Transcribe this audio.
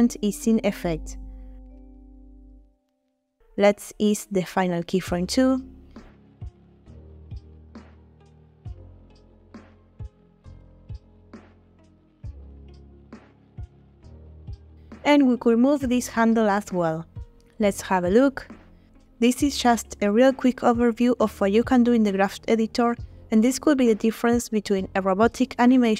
is scene effect. Let's ease the final keyframe too. And we could move this handle as well. Let's have a look. This is just a real quick overview of what you can do in the graph editor, and this could be the difference between a robotic animation